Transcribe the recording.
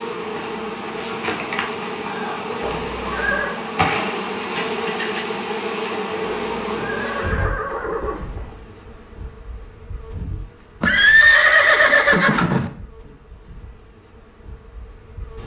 (no speech)